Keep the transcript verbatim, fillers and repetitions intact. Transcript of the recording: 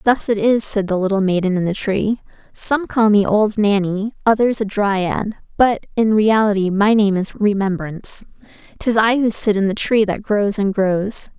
"Thus it is," said the little maiden in the tree. "Some call me Old Nanny, others a Dryad, but in reality my name is Remembrance. 'Tis I who sit in the tree that grows and grows.